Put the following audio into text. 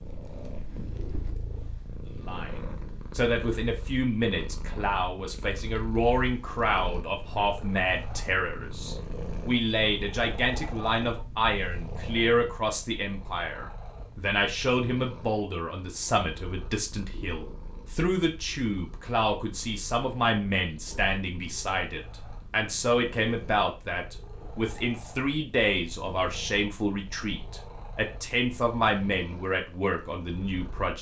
So that within a few minutes, Clow was facing a roaring crowd of half-mad terrors. We laid a gigantic line of iron clear across the Empire. Then I showed him a boulder on the summit of a distant hill. Through the tube, Clow could see some of my men standing beside it. And so it came about that, within 3 days of our shameful retreat, 1/10 of my men were at work on the new project.